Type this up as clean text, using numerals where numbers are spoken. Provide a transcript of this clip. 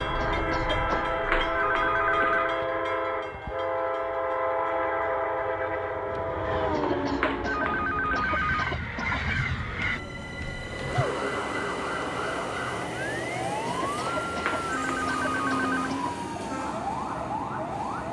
(no speech)